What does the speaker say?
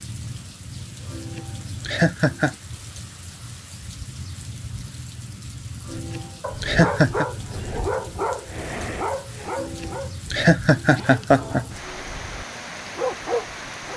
(no speech)